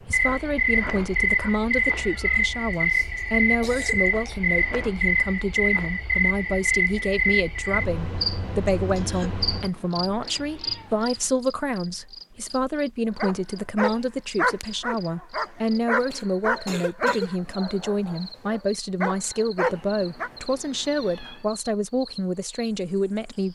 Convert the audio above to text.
His father had been appointed to the command of the troops at Peshawar, and now wrote him a welcome note bidding him come to join him. For my boasting, he gave me a drubbing. The beggar went on, and for my archery, 5 silver crowns. His father had been appointed to the command of the troops at Peshawar, and now wrote him a welcome note bidding him come to join him. I boasted of my skill with the bow. 'Twas in Sherwood, whilst I was walking with a stranger who had met me